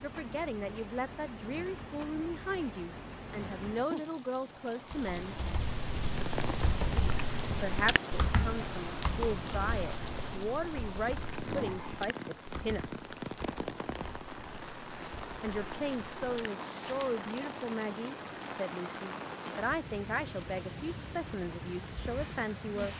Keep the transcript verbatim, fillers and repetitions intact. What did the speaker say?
You're forgetting that you've left that dreary schoolroom behind you, and have no little girl's clothes to mend. Perhaps this comes from the school's diet, watery rice pudding spiced with peanuts. And your plain sewing is so beautiful, Maggie, said Lucy, that I think I shall beg a few specimens of you to show as fancy work.